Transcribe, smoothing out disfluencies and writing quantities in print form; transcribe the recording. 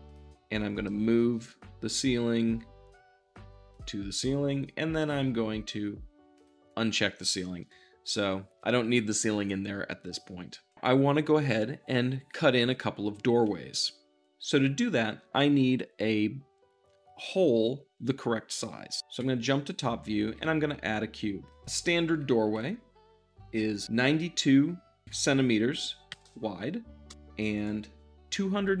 and I'm going to move the ceiling to the ceiling, and then I'm going to uncheck the ceiling. So I don't need the ceiling in there at this point. I want to go ahead and cut in a couple of doorways. So to do that, I need a hole the correct size. So I'm going to jump to top view and I'm going to add a cube. A standard doorway is 92 centimeters wide and 200